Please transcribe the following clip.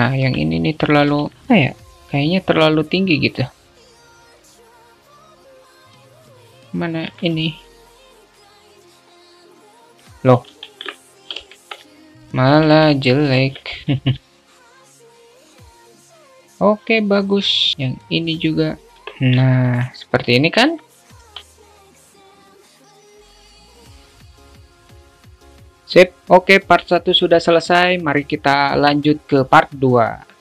Nah, yang ini nih terlalu kayaknya terlalu tinggi gitu. Mana ini? Loh, malah jelek. Oke, bagus. Yang ini juga. Nah, seperti ini kan? Sip. Oke, part 1 sudah selesai. Mari kita lanjut ke part 2.